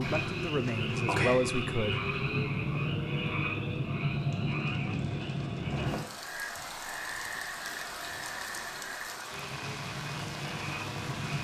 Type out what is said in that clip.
Collected the remains as well as we could.